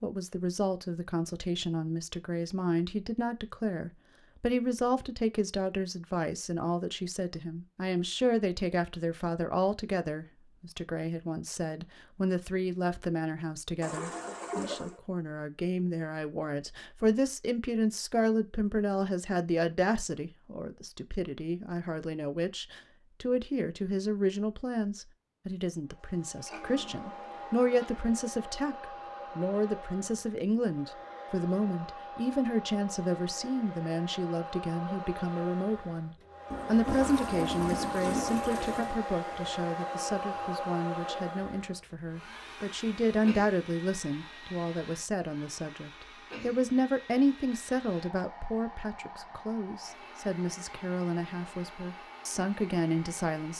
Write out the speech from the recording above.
What was the result of the consultation on Mr. Gray's mind he did not declare, but he resolved to take his daughter's advice in all that she said to him. "I am sure they take after their father altogether," Mr. Gray had once said, when the three left the manor house together. "We shall corner our game there, I warrant, for this impudent Scarlet Pimpernel has had the audacity, or the stupidity, I hardly know which, to adhere to his original plans. But it isn't the Princess of Christian, nor yet the Princess of Teck, nor the Princess of England." For the moment, even her chance of ever seeing the man she loved again had become a remote one. On the present occasion, Miss Grey simply took up her book to show that the subject was one which had no interest for her, but she did undoubtedly listen to all that was said on the subject. "There was never anything settled about poor Patrick's clothes," said Mrs. Carroll in a half-whisper. Sunk again into silence,